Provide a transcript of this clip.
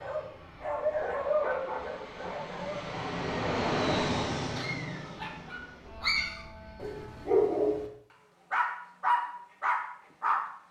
(no speech)